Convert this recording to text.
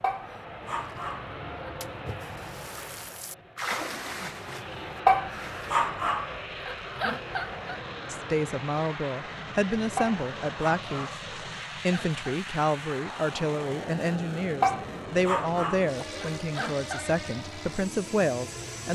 Stays of Marlborough had been assembled at Blackheath. Infantry, cavalry, artillery, and engineers, they were all there when King George II, the Prince of Wales,